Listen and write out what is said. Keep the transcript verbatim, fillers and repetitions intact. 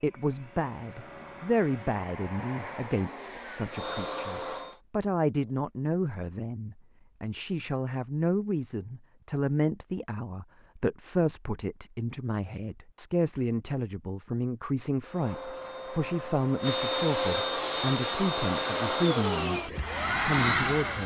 It was bad, very bad indeed, against such a creature. But I did not know her then, and she shall have no reason to lament the hour that first put it into my head. Scarcely intelligible from increasing fright, for she found that Mister Crawford, under pretence of receiving the message, coming towards her